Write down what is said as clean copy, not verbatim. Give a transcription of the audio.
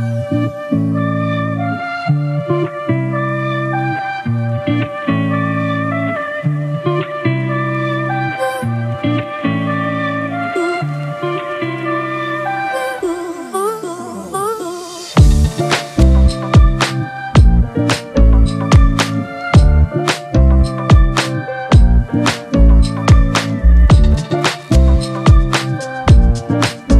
(no speech)